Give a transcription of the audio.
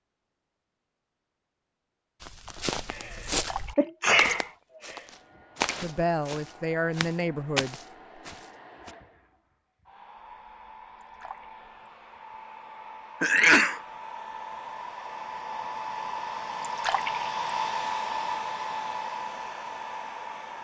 The bell if they are in the neighborhood.